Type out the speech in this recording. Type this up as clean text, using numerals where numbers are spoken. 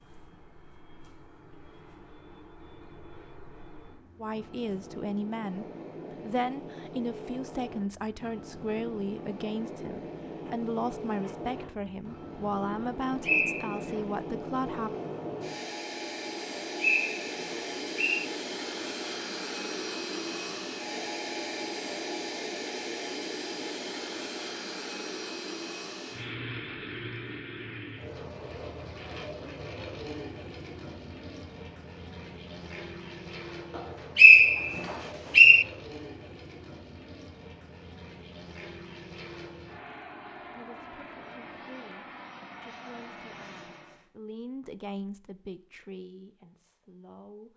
wife is to any man. Then in a few seconds I turned squarely against him, and lost my respect for him. While I'm about it, I'll see what the cloud happened. I was perfectly free. I closed her eyes, leaned against a big tree, and slow,